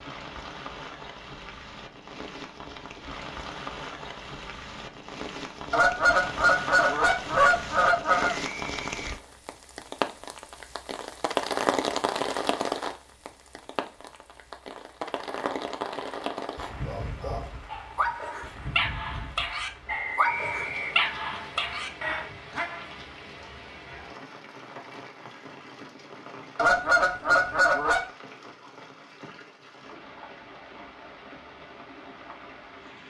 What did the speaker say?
(no speech)